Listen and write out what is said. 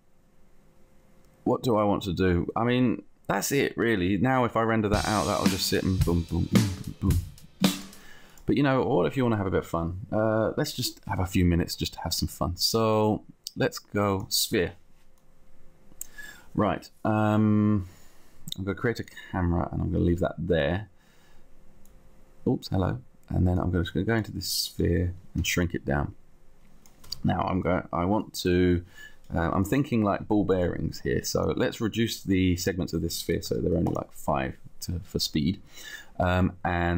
What do I want to do? I mean, that's it really. Now if I render that out, that'll just sit and boom, boom, boom, boom. But you know, what if you want to have a bit of fun? Let's just have a few minutes just to have some fun. So let's go sphere. Right, I'm going to create a camera and I'm going to leave that there. Oops, hello. And then I'm just going to go into this sphere and shrink it down. Now I'm thinking like ball bearings here. So let's reduce the segments of this sphere so they're only like 5 for speed. And